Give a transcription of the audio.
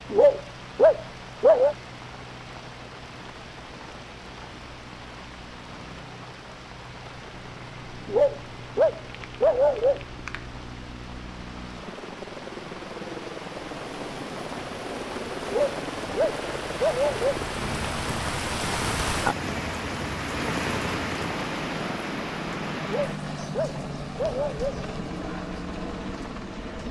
(no speech)